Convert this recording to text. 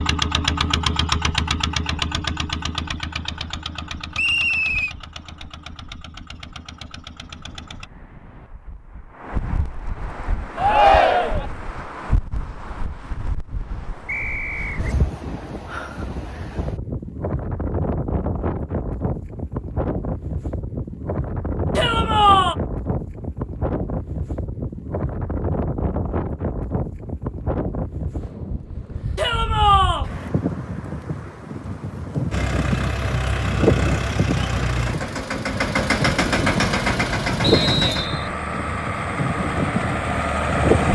(no speech)